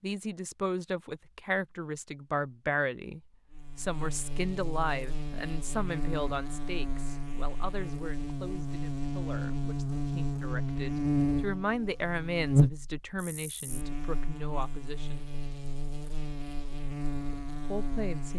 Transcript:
These he disposed of with characteristic barbarity. Some were skinned alive, and some impaled on stakes, while others were enclosed in a pillar, which the king directed, to remind the Arameans of his determination to brook no opposition. The whole play seemed